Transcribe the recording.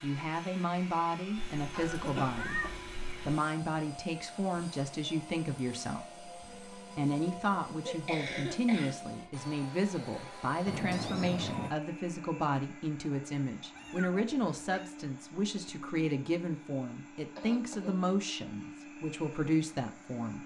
You have a mind-body and a physical body. The mind-body takes form just as you think of yourself. And any thought which you hold continuously is made visible by the transformation of the physical body into its image. When original substance wishes to create a given form, it thinks of the motions which will produce that form.